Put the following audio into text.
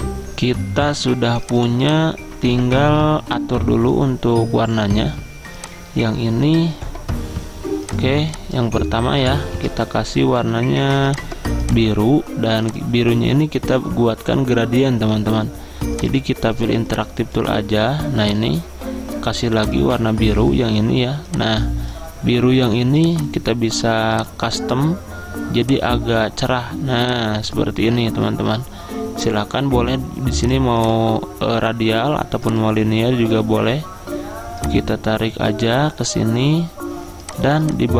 kita sudah punya, tinggal atur dulu untuk warnanya. Yang ini oke, yang pertama ya, kita kasih warnanya biru, dan birunya ini kita buatkan gradien teman-teman. Jadi kita pilih interaktif tool aja. Nah ini kasih lagi warna biru yang ini ya. Nah biru yang ini kita bisa custom jadi agak cerah. Nah seperti ini teman-teman. Silahkan boleh di sini mau radial ataupun mau linear juga boleh. Kita tarik aja ke sini dan di bawah